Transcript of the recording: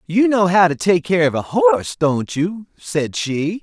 "You know how to take care of a horse, don't you?" said she.